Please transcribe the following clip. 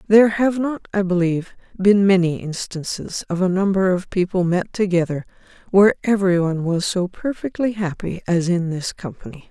There have not, I believe, been many instances of a number of people met together where everyone was so perfectly happy as in this company.